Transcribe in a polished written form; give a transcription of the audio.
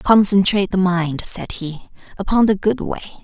"Concentrate the mind," said he, "upon the good way,